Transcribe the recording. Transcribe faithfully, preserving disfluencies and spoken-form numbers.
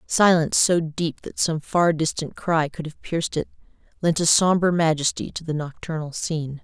Silence so deep that some far-distant cry could have pierced it lent a somber majesty to the nocturnal scene.